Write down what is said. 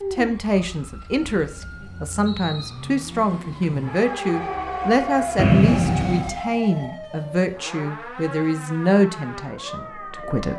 temptations of interest are sometimes too strong for human virtue, let us at least retain a virtue where there is no temptation to quit it.